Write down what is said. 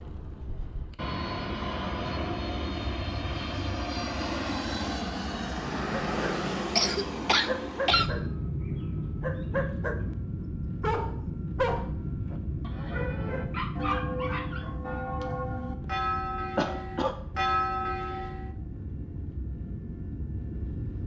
(no speech)